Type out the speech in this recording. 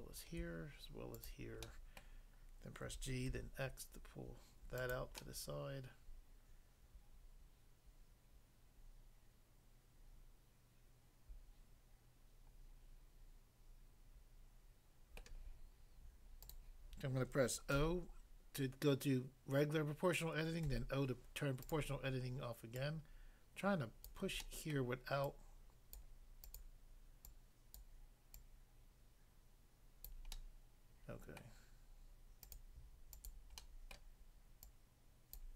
as here, as well as here. Then press G, then X to pull that out to the side. I'm going to press O to go to regular proportional editing, then O to turn proportional editing off again. I'm trying to push here without okay.